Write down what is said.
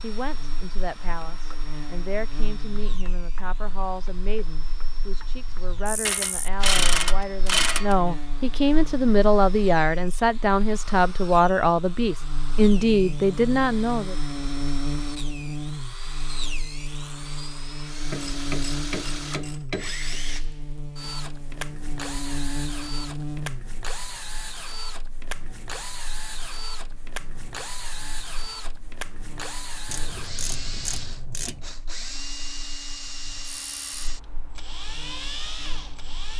He went into that palace, and there came to meet him in the copper halls a maiden, whose cheeks were redder than the aloe and whiter than the snow. He came into the middle of the yard and set down his tub to water all the beasts. Indeed, they did not know that